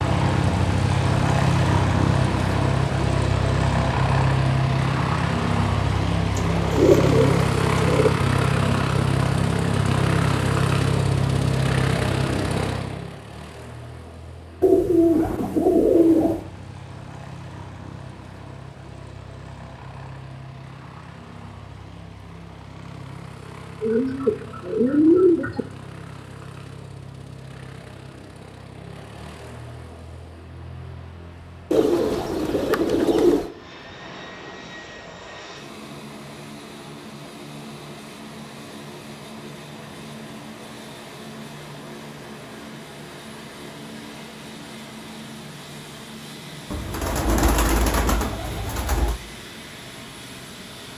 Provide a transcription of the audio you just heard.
(no speech)